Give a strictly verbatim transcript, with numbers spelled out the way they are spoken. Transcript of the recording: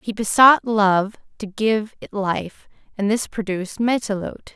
He besought Love to give it life, and this produced Metelote.